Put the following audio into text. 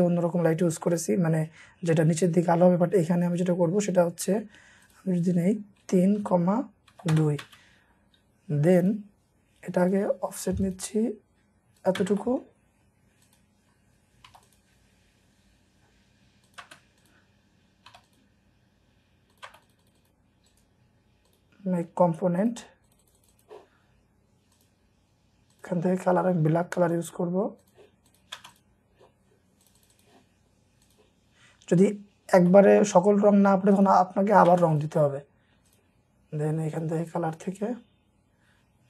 অন্যরকম light use করেছি, মানে যেটা নিচের দিকে আলো হবে। বাট এখানে আমি যেটা করব সেটা হচ্ছে আমি যদি নেই 3,2, দেন এটাকে অফসেট নিচ্ছি এতটুকু, মেক কম্পোনেন্ট, এখান থেকে কালার আমি ব্ল্যাক কালার ইউজ করব। যদি একবারে সকল রং না পড়ে তখন আপনাকে আবার রং দিতে হবে। দেন এখান থেকে কালার থেকে